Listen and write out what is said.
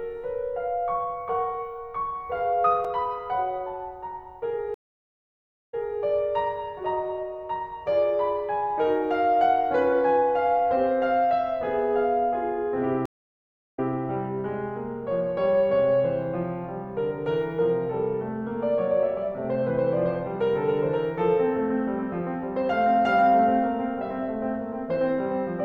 (no speech)